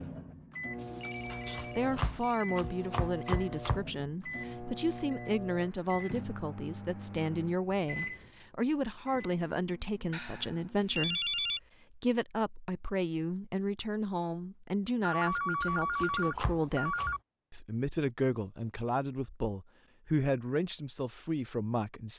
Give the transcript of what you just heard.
They are far more beautiful than any description, but you seem ignorant of all the difficulties that stand in your way, or you would hardly have undertaken such an adventure. Give it up, I pray you, and return home, and do not ask me to help you to a cruel death." Emitted a gurgle and collided with Bill, who had wrenched himself free from Mike and